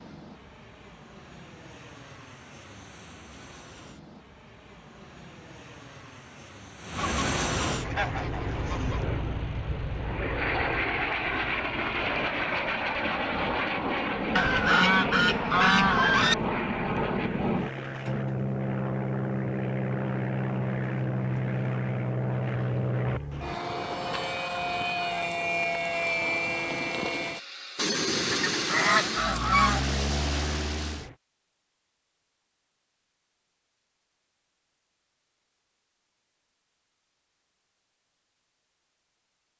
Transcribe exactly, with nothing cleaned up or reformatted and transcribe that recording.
(no speech)